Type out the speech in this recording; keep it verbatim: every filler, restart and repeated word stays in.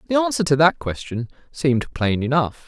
The answer to that question seemed plain enough.